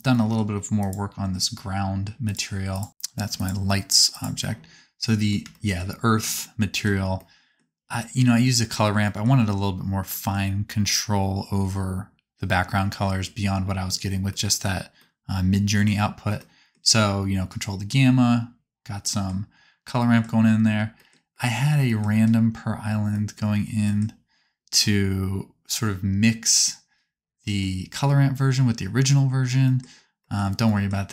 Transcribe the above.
done a little bit of more work on this ground material. That's my lights object. So the earth material, I used a color ramp. I wanted a little bit more fine control over the background colors beyond what I was getting with just that Midjourney output. So, control the gamma, got some color ramp going in there. I had a random per island going in to sort of mix the color ramp version with the original version. Don't worry about